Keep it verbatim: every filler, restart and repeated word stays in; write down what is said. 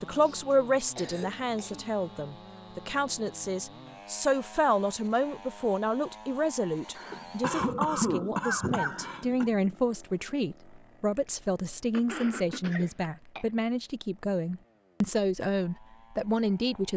The clogs were arrested and the hands that held them. The countenances, so fell not a moment before, now looked irresolute, and as if asking what this meant. During their enforced retreat, Roberts felt a stinging sensation in his back, but managed to keep going. And So's own, that one indeed which